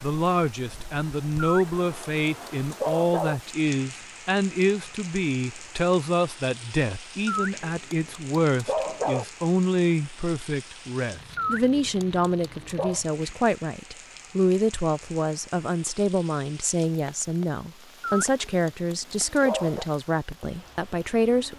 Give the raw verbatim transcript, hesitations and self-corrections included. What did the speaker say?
the largest and the nobler faith in all that is and is to be, tells us that death, even at its worst, is only perfect rest. The Venetian Dominic of Treviso was quite right. Louis the Twelfth was of unstable mind, saying yes and no. On such characters, discouragement tells rapidly that by traitors